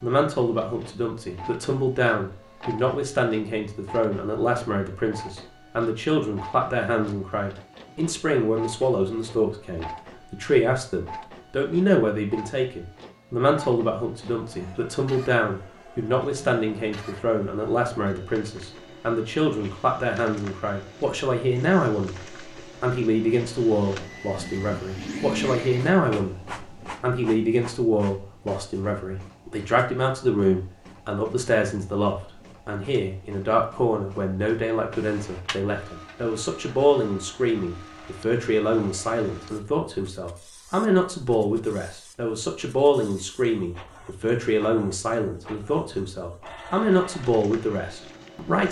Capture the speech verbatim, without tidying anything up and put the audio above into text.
The man told about Humpty Dumpty, that tumbled down, who notwithstanding came to the throne and at last married the princess. And the children clapped their hands and cried. In spring, when the swallows and the storks came, the tree asked them, "Don't you know where they've been taken?" And the man told about Humpty Dumpty, that tumbled down, who notwithstanding came to the throne and at last married the princess. And the children clapped their hands and cried, "What shall I hear now, I wonder?" And he leaned against the wall, lost in reverie. "What shall I hear now, I wonder?" And he leaned against the wall, lost in reverie. They dragged him out of the room and up the stairs into the loft. And here, in a dark corner where no daylight could enter, they left him. There was such a bawling and screaming, the fir tree alone was silent, and thought to himself, "Am I not to bawl with the rest?" There was such a bawling and screaming, the fir tree alone was silent, and thought to himself, "Am I not to bawl with the rest?" Right